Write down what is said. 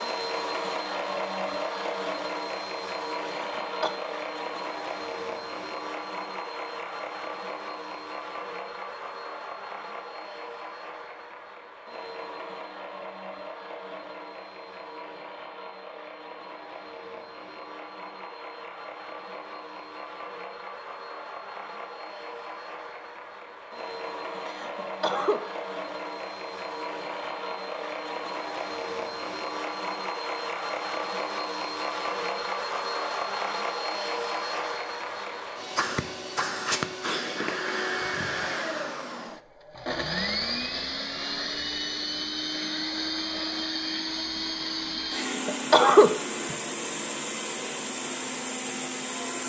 (no speech)